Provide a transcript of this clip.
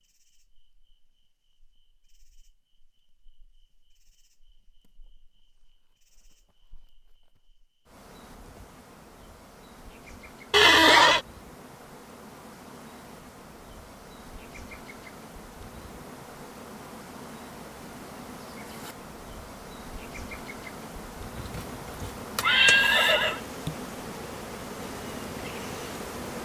(no speech)